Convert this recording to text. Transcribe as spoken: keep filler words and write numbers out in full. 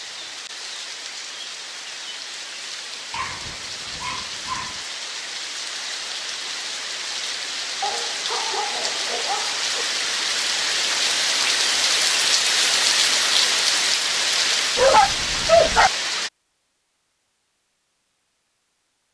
(no speech)